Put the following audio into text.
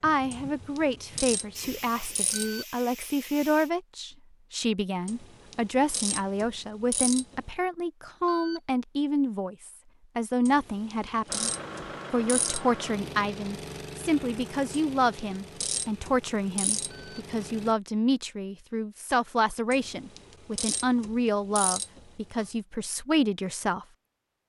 "I have a great favor to ask of you, Alexei Fyodorovich," she began, addressing Alyosha with an apparently calm and even voice, as though nothing had happened. "For you're torturing Ivan simply because you love him, and torturing him because you love Dmitri through self-laceration with an unreal love, because you've persuaded yourself